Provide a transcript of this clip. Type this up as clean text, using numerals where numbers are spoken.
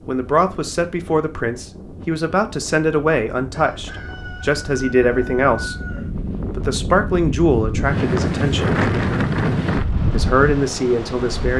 When the broth was set before the prince, he was about to send it away untouched, just as he did everything else. But the sparkling jewel attracted his attention. It was heard in the sea until this very